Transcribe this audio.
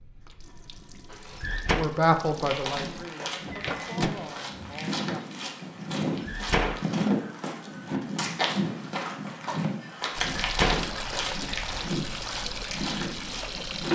We're baffled by the live stream. What's going on? Oh, yeah.